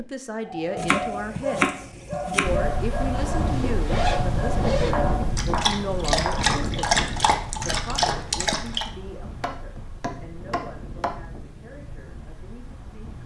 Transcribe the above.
put this idea into our heads. Or if we listen to you, the husband will be no longer truthful. The father will cease to be a father, and no one will have the character of any distinct